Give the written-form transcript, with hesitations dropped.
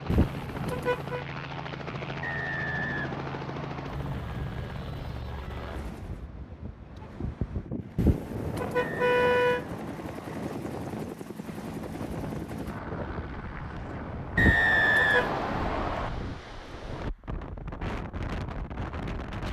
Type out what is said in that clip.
(no speech)